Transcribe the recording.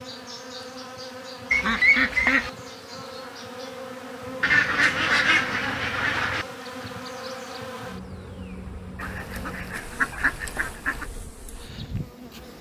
(no speech)